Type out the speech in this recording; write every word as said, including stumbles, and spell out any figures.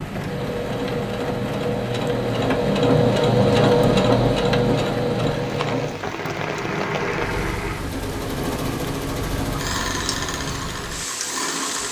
(no speech)